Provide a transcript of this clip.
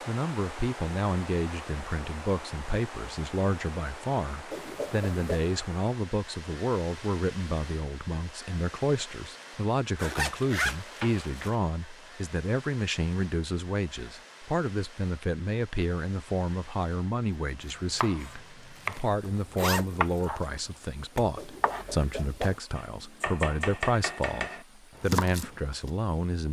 The number of people now engaged in printing books and papers is larger by far than in the days when all the books of the world were written by the old monks in their cloisters. The logical conclusion, easily drawn, is that every machine reduces wages. Part of this benefit may appear in the form of higher money wages received, part in the form of the lower price of things bought. Consumption of textiles, provided their price falls. The demand for dress alone is